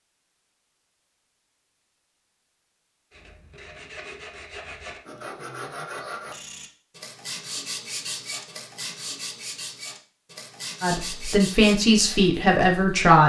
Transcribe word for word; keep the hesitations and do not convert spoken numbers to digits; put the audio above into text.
Than Fancy's feet have ever trod.